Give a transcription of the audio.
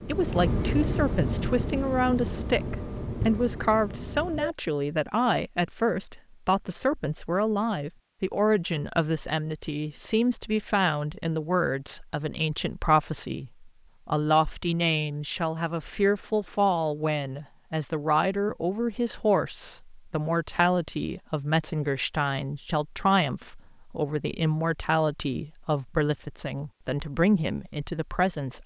It was like two serpents twisting around a stick, and was carved so naturally that I, at first, thought the serpents were alive. The origin of this enmity seems to be found in the words of an ancient prophecy. A lofty name shall have a fearful fall when, as the rider over his horse, the mortality of Metzengerstein shall triumph over the immortality of Berlifitzing, than to bring him into the presence